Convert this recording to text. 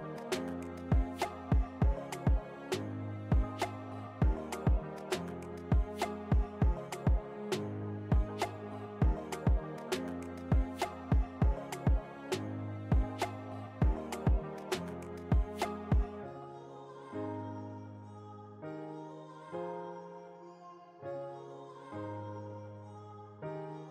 (no speech)